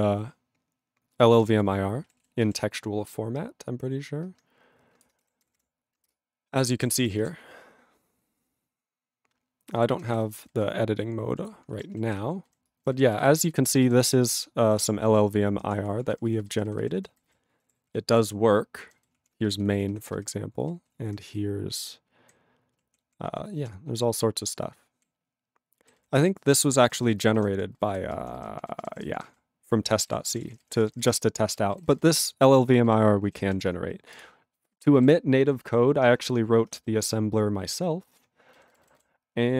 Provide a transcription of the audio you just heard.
LLVM-IR in textual format, I'm pretty sure. As you can see here, I don't have the editing mode right now, but yeah, as you can see, this is some LLVM-IR that we have generated. It does work. Here's main, for example, and here's, yeah, there's all sorts of stuff. I think this was actually generated by, yeah, from test.c just to test out. But this LLVM-IR we can generate. To emit native code, I actually wrote the assembler myself. And